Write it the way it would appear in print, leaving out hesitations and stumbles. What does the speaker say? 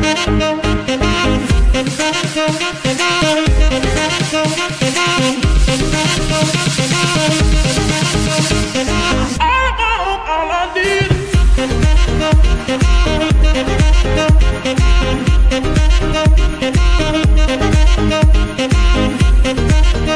(no speech)